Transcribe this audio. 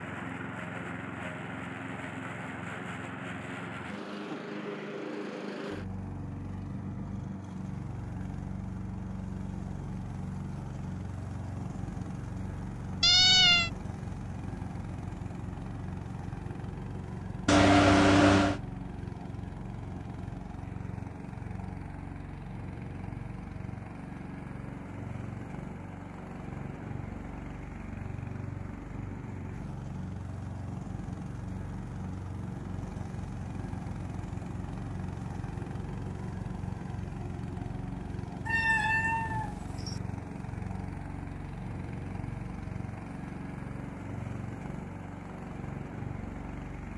(no speech)